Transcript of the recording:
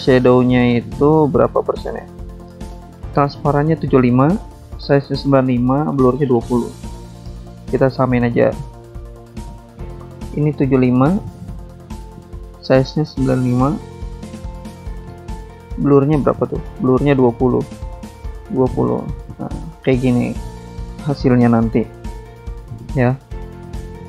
Shadownya itu berapa persen ya? Transparannya 75, size nya 95, blurnya 20. Kita samain aja. Ini 75, size nya 95, blurnya berapa tuh? Blurnya 20. Nah, kayak gini hasilnya nanti ya.